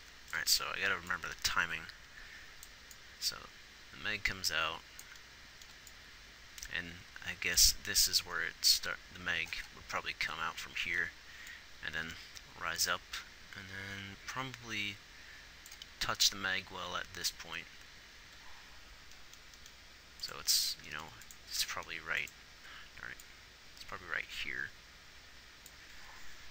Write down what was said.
Alright, so I gotta remember the timing. So the Meg comes out, and I guess this is where the Meg would probably come out from here, and then rise up, and then probably touch the Meg well at this point. So it's, you know, it's probably right. Alright, it's probably right here.